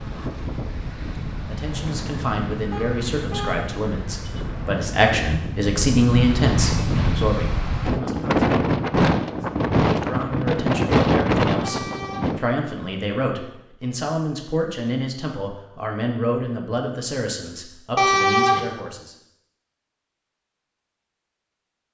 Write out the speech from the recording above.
Attention is confined within very circumscribed limits, but its action is exceedingly intense and absorbing. Consequently, they drown your attention from everything else. Triumphantly they wrote: "In Solomon's Porch and in his temple our men rode in the blood of the Saracens up to the knees of their horses."